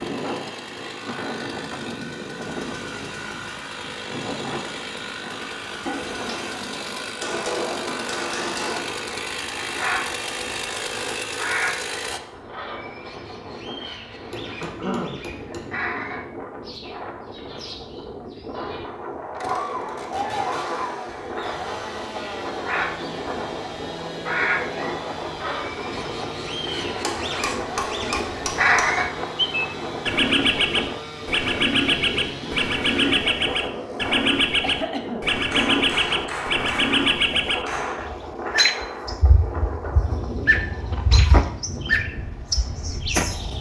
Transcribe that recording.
(no speech)